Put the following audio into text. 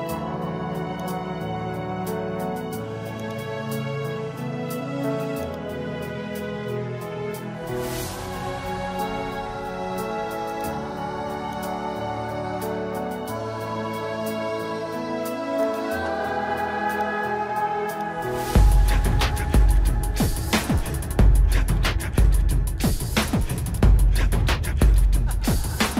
(no speech)